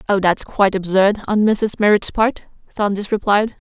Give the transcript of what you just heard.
"Oh, that's quite absurd on Mrs. Merritt's part," Saunders replied.